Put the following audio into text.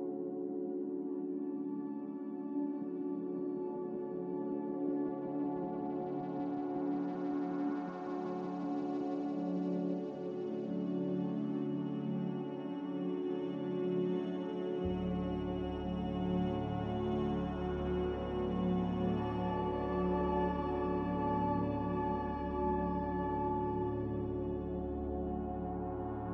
(no speech)